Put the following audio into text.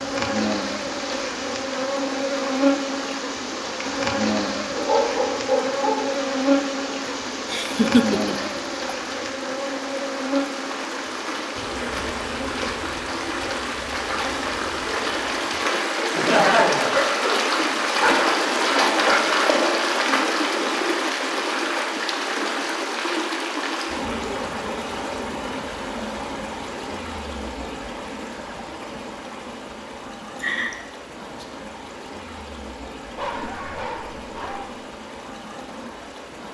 (no speech)